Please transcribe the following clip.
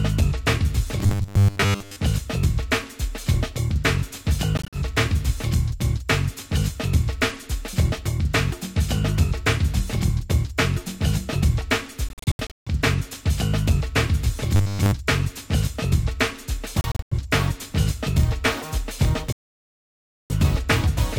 (no speech)